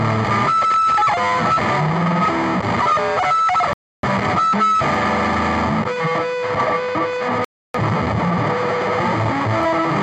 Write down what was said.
(no speech)